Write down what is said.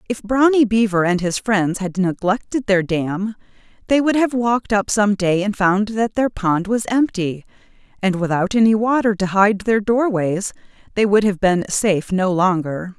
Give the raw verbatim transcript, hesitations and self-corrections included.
If Brownie Beaver and his friends had neglected their dam, they would have walked up some day and found that their pond was empty, and without any water to hide their doorways, they would have been safe no longer.